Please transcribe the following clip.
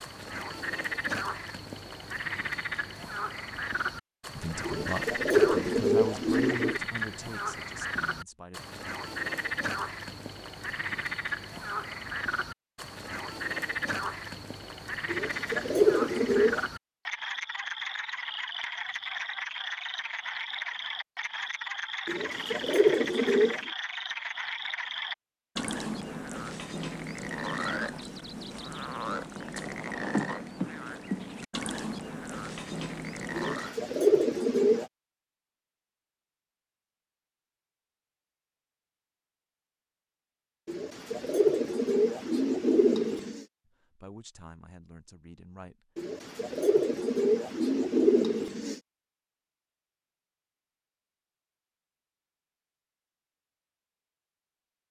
But because I was brave enough to undertake such a scheme in spite of by which time I had learned to read and write.